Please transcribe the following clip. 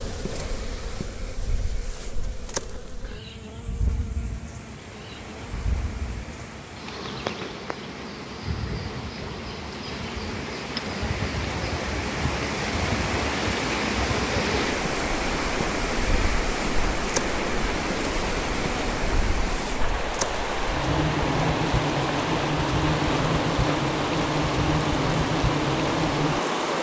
(no speech)